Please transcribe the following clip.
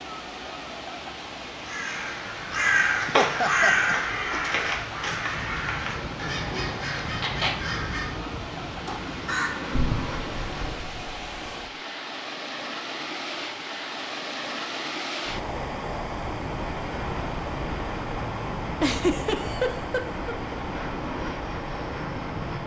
(no speech)